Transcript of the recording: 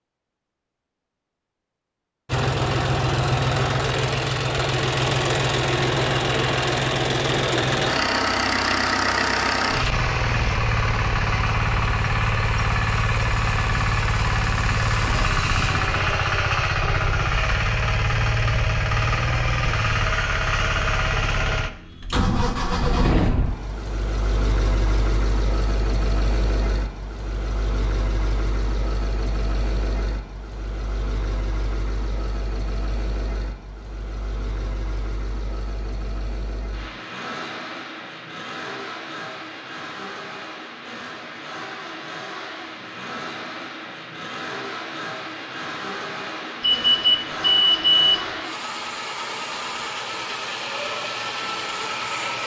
(no speech)